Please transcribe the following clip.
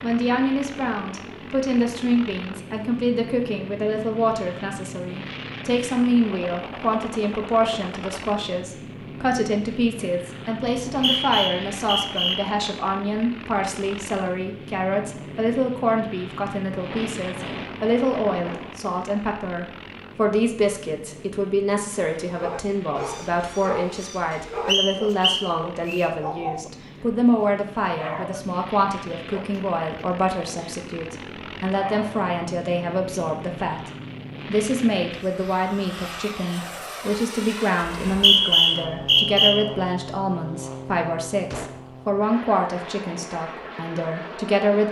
When the onion is browned, put in the string beans and complete the cooking with a little water if necessary. Take some lean veal, quantity in proportion to the squashes. Cut it into pieces and place it on the fire in a saucepan with a hash of onion, parsley, celery, carrots, a little corned beef cut in little pieces, a little oil, salt and pepper. For these biscuits, it would be necessary to have a tin box about 4 inches wide and a little less long than the oven used. Put them over the fire with a small quantity of cooking oil or butter substitute and let them fry until they have absorbed the fat. This is made with the white meat of chicken, which is to be ground in a meat grinder, together with blanched almonds, 5 or 6, for 1 quart of chicken stock, together with